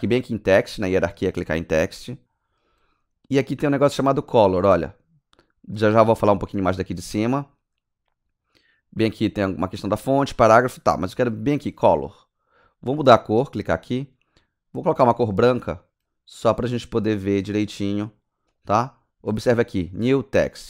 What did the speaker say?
Aqui bem aqui em Text, na hierarquia, clicar em Text. E aqui tem um negócio chamado Color, olha. Já vou falar um pouquinho mais daqui de cima. Bem aqui tem uma questão da fonte, parágrafo, tá. Mas eu quero bem aqui, Color. Vou mudar a cor, clicar aqui. Vou colocar uma cor branca, só para a gente poder ver direitinho, tá? Observe aqui, New Text.